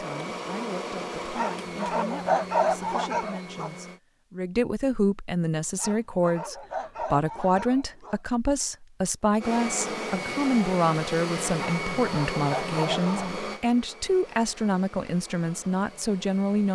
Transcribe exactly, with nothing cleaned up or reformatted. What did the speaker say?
time, I looked up the Pi and the network of sufficient dimensions, rigged it with a hoop and the necessary cords, bought a quadrant, a compass, a spyglass, a common barometer with some important modifications, and two astronomical instruments not so generally known